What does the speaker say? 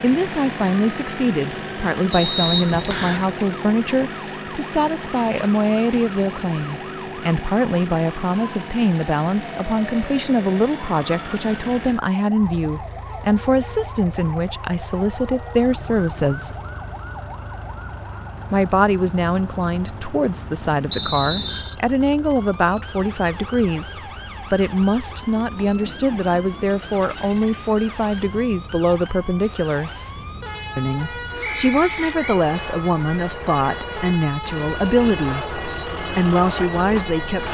In this I finally succeeded, partly by selling enough of my household furniture to satisfy a moiety of their claim, and partly by a promise of paying the balance upon completion of a little project which I told them I had in view, and for assistance in which I solicited their services. My body was now inclined towards the side of the car, at an angle of about 45 degrees, but it must not be understood that I was therefore only 45 degrees below the perpendicular. She was nevertheless a woman of thought and natural ability, and while she wisely kept